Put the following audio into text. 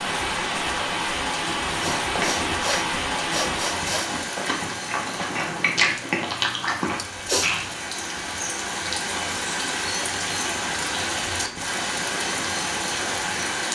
(no speech)